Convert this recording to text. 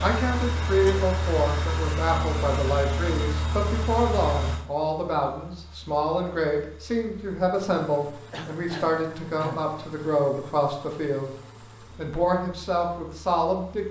I counted 3 or 4 that were baffled by the light breeze, but before long all the mountains, small and great, seemed to have assembled, and we started to go up to the grove across the field, and bore himself with solemn dignity